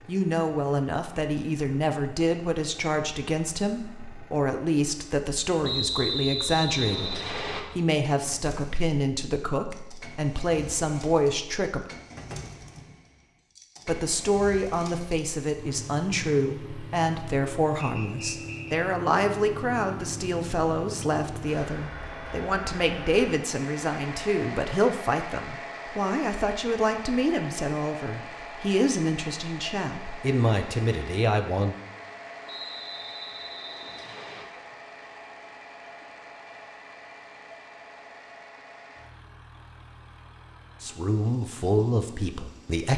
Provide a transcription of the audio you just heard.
You know well enough that he either never did what is charged against him, or at least that the story is greatly exaggerated. He may have stuck a pin into the cook and played some boyish trick. But the story on the face of it is untrue and therefore harmless. They're a lively crowd, the Steele fellows, laughed the other. They want to make Davidson resign too, but he'll fight them. Why, I thought you would like to meet him, said Oliver. He is an interesting chap. In my timidity, I want... Room full of people. The